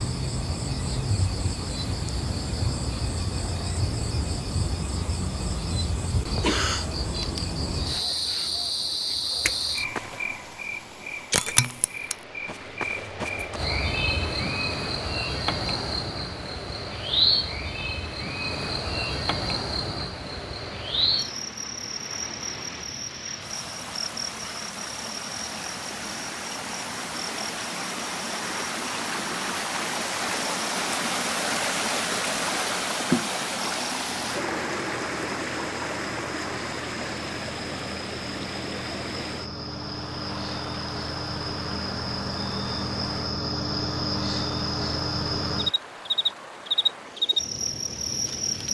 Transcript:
(no speech)